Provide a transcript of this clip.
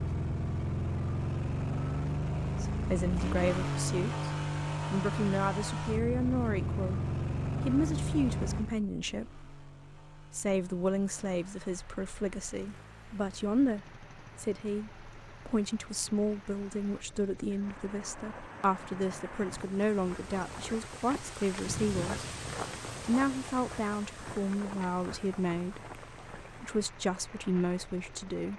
As in graver pursuits, and Brooklyn neither superior nor equal, he admitted few to his companionship, save the willing slaves of his profligacy. "But yonder," said he, pointing to a small building which stood at the end of the vista. After this the prince could no longer doubt that she was quite as clever as he was, and now he felt bound to perform the vow that he had made, which was just what he most wished to do.